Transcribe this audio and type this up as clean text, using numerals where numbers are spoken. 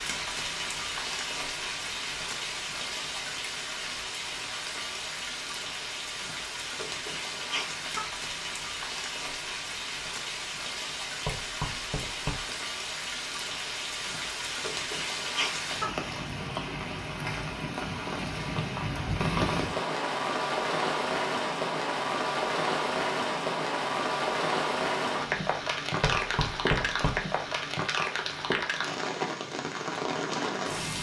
(no speech)